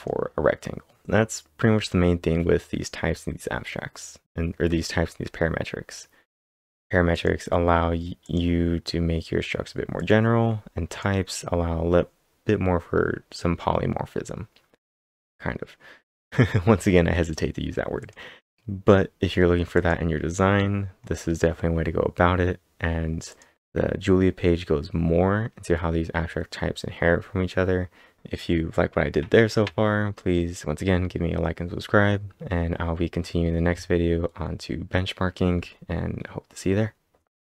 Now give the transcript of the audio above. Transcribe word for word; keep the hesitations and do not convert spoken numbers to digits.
for a rectangle. And that's pretty much the main thing with these types and these abstracts, and or these types and these parametrics. Parametrics allow you to make your structs a bit more general, and types allow a little bit more for some polymorphism, kind of. Once again, I hesitate to use that word. But if you're looking for that in your design, this is definitely a way to go about it. And the Julia page goes more into how these abstract types inherit from each other. If you like what I did there so far, please, once again, give me a like and subscribe. And I'll be continuing the next video on to benchmarking, and I hope to see you there.